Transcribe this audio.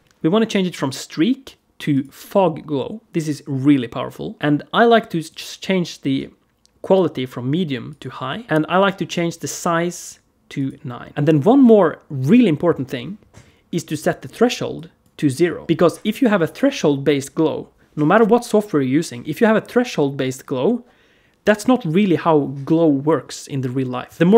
We want to change it from streak to fog glow. This is really powerful. And I like to just change the quality from medium to high. And I like to change the size to 9. And then one more really important thing is to set the threshold to 0. Because if you have a threshold-based glow, no matter what software you're using, if you have a threshold-based glow, that's not really how glow works in the real life. The more